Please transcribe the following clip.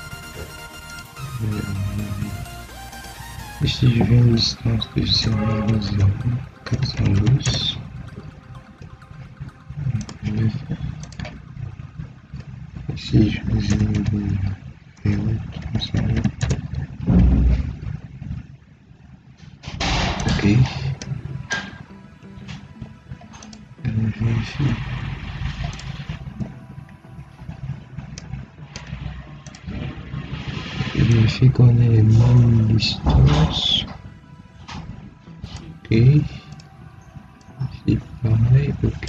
Lista de vendas estão posicionadas na canção 2. Seja ok. Vamos ver se verifica onde é listas. Ok. Se vai, ok.